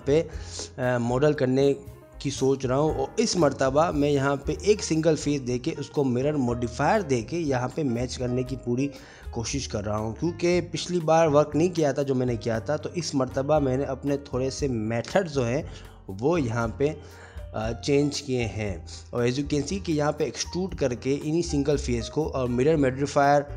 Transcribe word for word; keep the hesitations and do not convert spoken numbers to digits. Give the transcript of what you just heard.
पे मॉडल करने की सोच रहा हूँ। और इस मर्तबा मैं यहाँ पे एक सिंगल फेस देके उसको मिरर मॉडिफायर देके यहाँ पे मैच करने की पूरी कोशिश कर रहा हूँ, क्योंकि पिछली बार वर्क नहीं किया था जो मैंने किया था। तो इस मर्तबा मैंने अपने थोड़े से मेथड जो हैं वो यहाँ पे चेंज किए हैं। और एज यू कैन सी कि यहाँ पे एक्सट्रूड करके इन्हीं सिंगल फेस को और मिरर मॉडिफायर